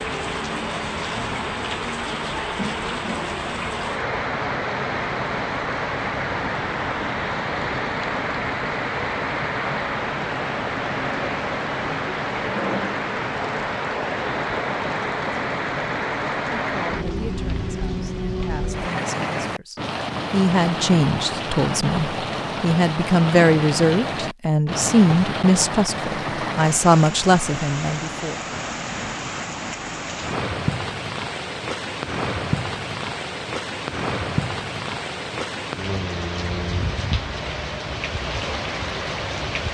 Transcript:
He had changed towards me. He had become very reserved and seemed mistrustful. I saw much less of him than before.